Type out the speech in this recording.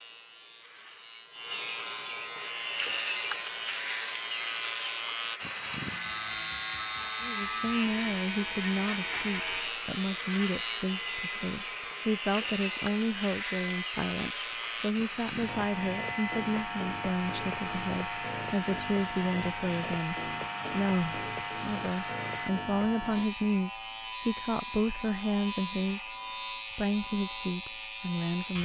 He was so narrow he could not escape, but must meet it face to face. He felt that his only hope lay in silence, so he sat beside her and said nothing for a shake of the head, as the tears began to flow again. No, never. And falling upon his knees, he caught both her hands in his, sprang to his feet, and ran from